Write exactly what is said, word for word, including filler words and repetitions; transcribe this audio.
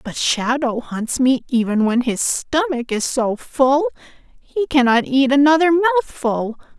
But Shadow hunts me even when his stomach is so full he cannot eat another mouthful.